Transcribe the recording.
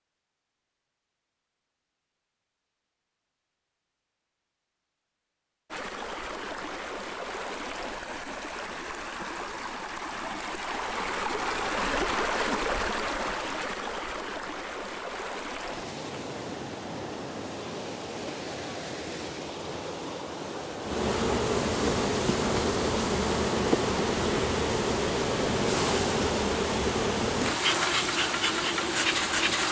(no speech)